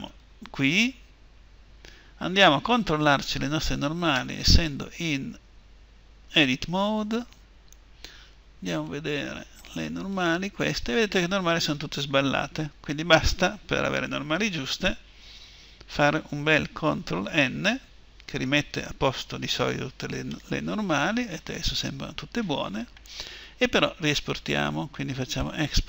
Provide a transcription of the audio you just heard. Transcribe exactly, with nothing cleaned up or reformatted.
qui, andiamo a controllarci le nostre normali essendo in edit mode, andiamo a vedere le normali, queste, vedete che le normali sono tutte sballate, quindi basta, per avere normali giuste, fare un bel control N che rimette a posto di solito tutte le, le normali, e adesso sembrano tutte buone, e però riesportiamo, quindi facciamo export